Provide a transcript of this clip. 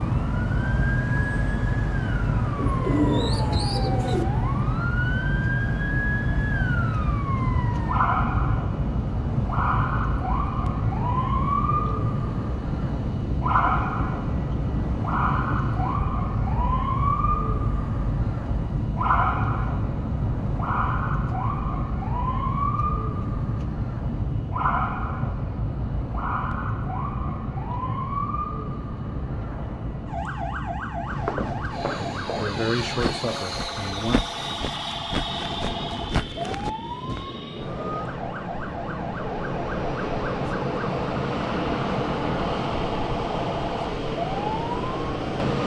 Very short supper.